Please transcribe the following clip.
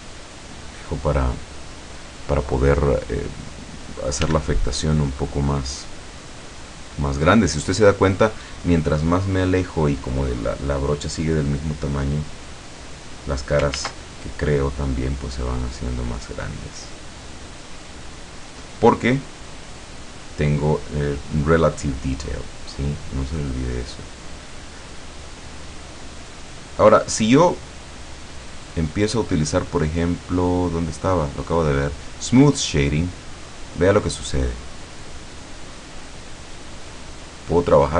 para poder hacer la afectación un poco más grande. Si usted se da cuenta, mientras más me alejo y como la brocha sigue del mismo tamaño, las caras que creo también pues se van haciendo más grandes, porque tengo relative detail, ¿sí? No se olvide eso. Ahora, si yo empiezo a utilizar, por ejemplo, ¿dónde estaba? Lo acabo de ver, smooth shading, vea lo que sucede. Puedo trabajar